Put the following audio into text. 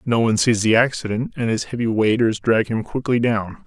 No one sees the accident, and his heavy weight drag him quickly down.